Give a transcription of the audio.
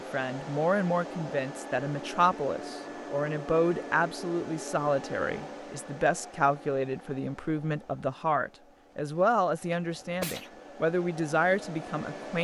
friend, more and more convinced that a metropolis, or an abode absolutely solitary, is the best calculated for the improvement of the heart, as well as the understanding. Whether we desire to become acquainted